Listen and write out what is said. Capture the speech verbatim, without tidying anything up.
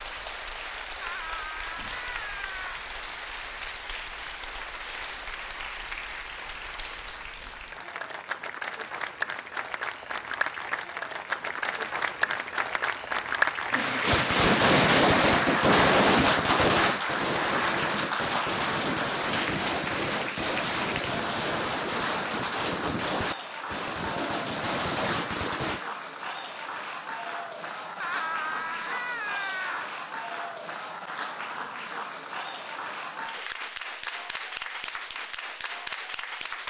(no speech)